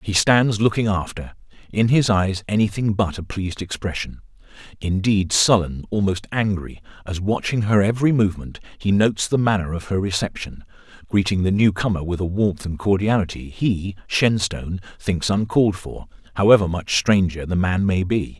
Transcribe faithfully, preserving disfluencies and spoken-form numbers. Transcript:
He stands looking after, in his eyes anything but a pleased expression. Indeed sullen, almost angry, as watching her every movement he notes the manner of her reception, greeting the newcomer with a warmth and cordiality he, Shenstone, thinks uncalled for, however much stranger the man may be.